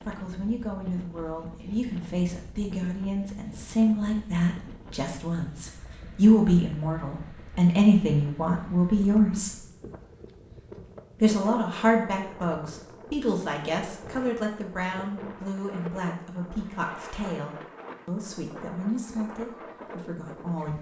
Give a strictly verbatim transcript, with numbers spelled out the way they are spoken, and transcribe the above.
Freckles, when you go into the world, if you can face a big audience and sing like that just once, you will be immortal, and anything you want will be yours. There's a lot of hard-backed bugs, beetles I guess, colored like the brown, blue, and black of a peacock's tail. So sweet that when you smelt it, you forgot all